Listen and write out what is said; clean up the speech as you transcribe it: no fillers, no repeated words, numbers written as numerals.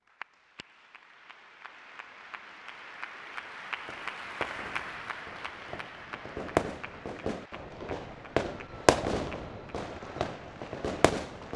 (no speech)